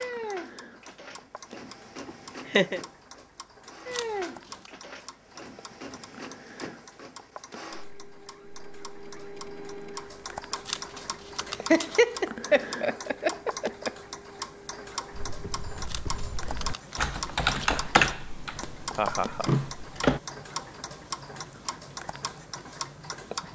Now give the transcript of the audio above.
Ha ha ha.